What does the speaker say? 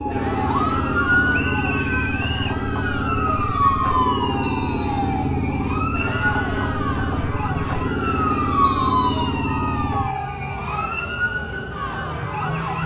(no speech)